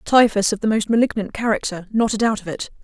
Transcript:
Typhus of the most malignant character, not a doubt of it.